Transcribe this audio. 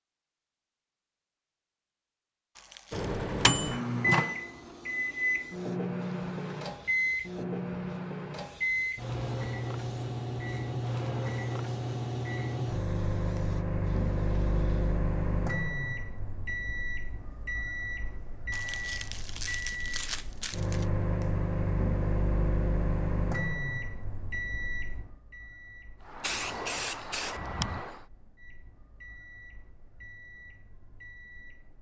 (no speech)